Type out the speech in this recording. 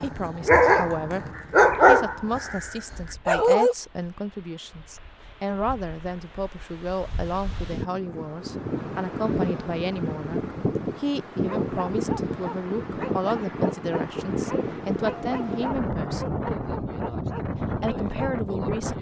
He promised, however, his utmost assistance by ads and contributions, and rather than the Pope should go along to the holy wars, unaccompanied by any monarch, he even promised to overlook all other considerations and to attend him in person. A comparatively recent